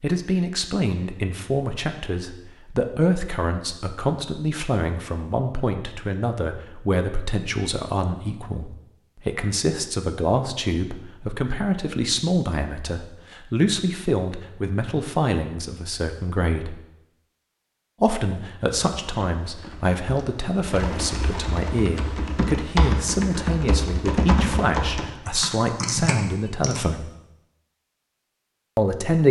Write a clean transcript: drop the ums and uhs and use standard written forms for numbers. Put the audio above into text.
It has been explained in former chapters that earth currents are constantly flowing from one point to another where the potentials are unequal. It consists of a glass tube of comparatively small diameter, loosely filled with metal filings of a certain grade. Often, at such times, I have held the telephone receiver to my ear and could hear simultaneously with each flash a slight sound in the telephone. While attending